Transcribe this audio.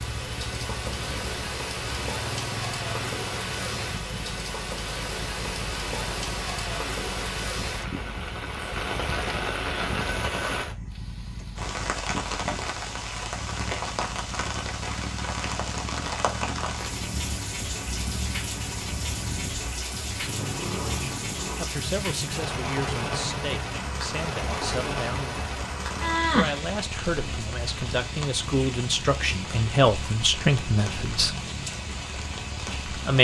After several successful years on the stage, Sandow settled down where I last heard of him as conducting a school of instruction in health and strength methods.